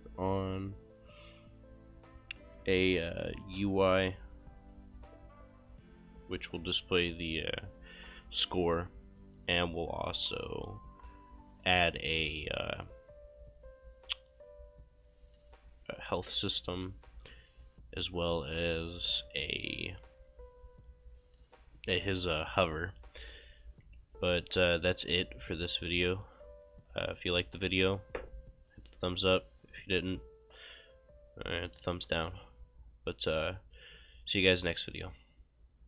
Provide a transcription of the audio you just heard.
on a UI, which will display the score, and we'll also add a health system, as well as his hover. But that's it for this video. If you liked the video, hit the thumbs up. If you didn't, hit the thumbs down. But see you guys next video.